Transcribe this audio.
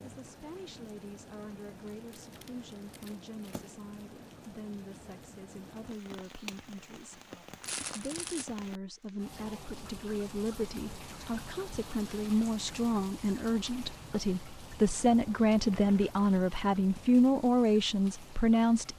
as the Spanish ladies are under a greater seclusion from general society than the sex is in other European countries, their desires of an adequate degree of liberty are consequently more strong and urgent. The Senate granted them the honor of having funeral orations pronounced